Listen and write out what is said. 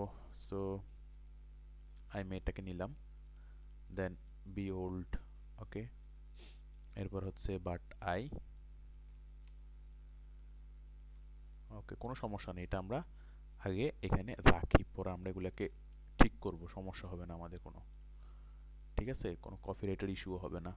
So I may take nilam, then behold, okay, এরপর হচ্ছে but I, ওকে, কোনো সমস্যা নেই, এটা আমরা আগে এখানে রাখি, পরে আমরা এগুলোকে ঠিক করব, সমস্যা হবে না আমাদের কোনো, ঠিক আছে, কোনো কপিরাইটের ইস্যু হবে না।